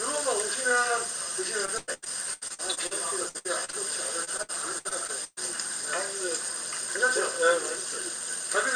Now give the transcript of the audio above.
(no speech)